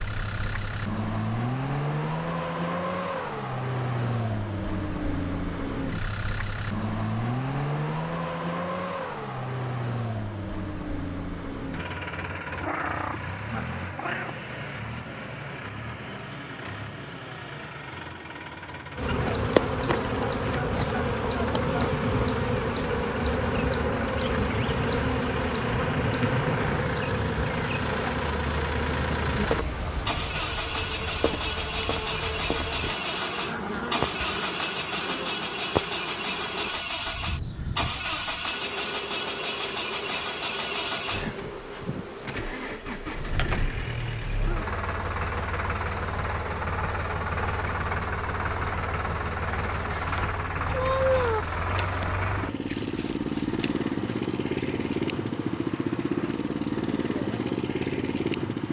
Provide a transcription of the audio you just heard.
(no speech)